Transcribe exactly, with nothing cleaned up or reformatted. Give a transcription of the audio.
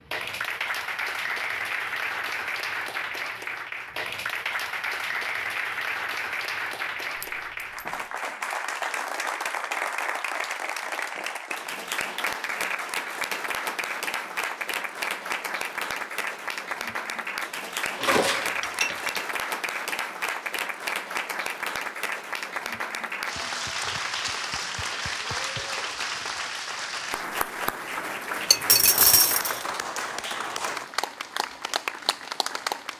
(no speech)